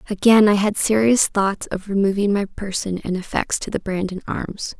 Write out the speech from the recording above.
Again, I had serious thoughts of removing my person and effects to the Brandon arms.